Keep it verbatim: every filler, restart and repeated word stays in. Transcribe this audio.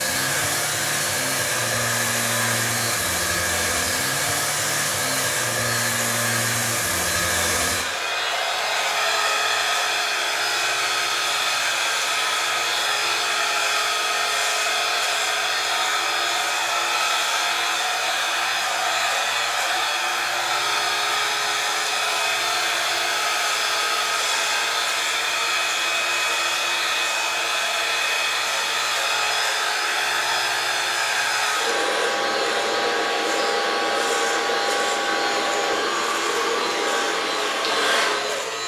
(no speech)